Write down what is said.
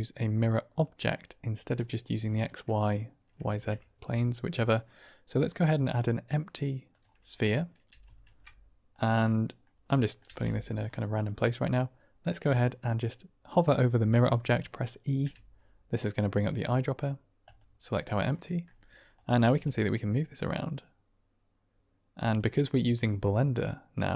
use a mirror object instead of just using the X, Y, YZ planes, whichever. So let's go ahead and add an empty sphere. And I'm just putting this in a kind of random place right now. Let's go ahead and just hover over the mirror object, press E. This is going to bring up the eyedropper. Select our empty. And now we can see that we can move this around. And because we're using Blender now,